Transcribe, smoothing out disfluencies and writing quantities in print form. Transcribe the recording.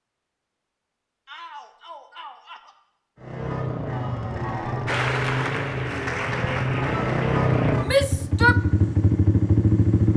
Mr.